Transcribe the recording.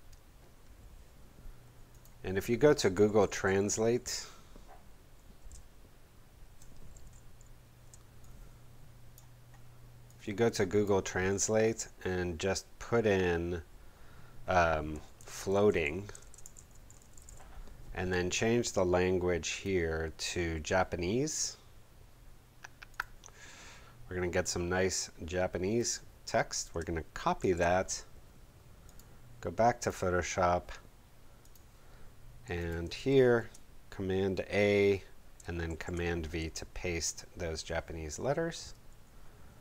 And if you go to Google Translate, and just put in floating, and then change the language here to Japanese, we're going to get some nice Japanese text. We're going to copy that, go back to Photoshop, and here Command A and then Command V to paste those Japanese letters.